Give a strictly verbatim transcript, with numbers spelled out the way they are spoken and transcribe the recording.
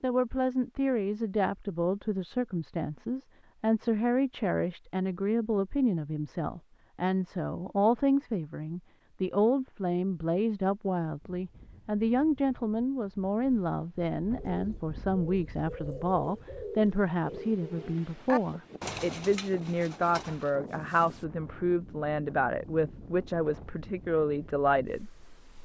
that were pleasant theories adaptable to the circumstances, and Sir Harry cherished an agreeable opinion of himself; and so, all things favouring, the old flame blazed up wildly, and the young gentleman was more in love then and for some weeks after the ball than perhaps he had ever been before. It visited near Gothenburg a house with improved land about it, with which I was particularly delighted.